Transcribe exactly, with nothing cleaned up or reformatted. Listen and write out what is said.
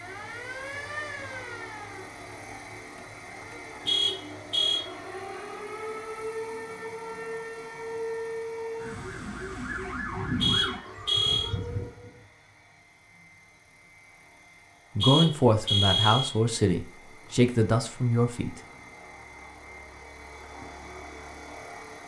Going forth from that house or city, shake the dust from your feet.